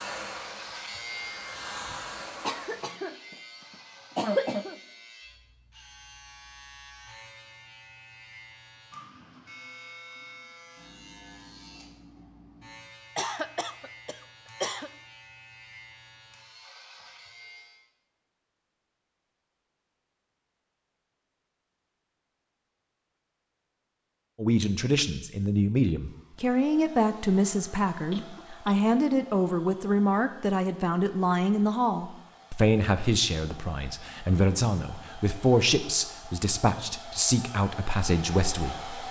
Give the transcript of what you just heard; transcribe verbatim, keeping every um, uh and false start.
Norwegian traditions in the new medium. Carrying it back to Missus Packard, I handed it over with the remark that I had found it lying in the hall. Fane had his share of the prize, and Verrazzano, with four ships, was dispatched to seek out a passage westward.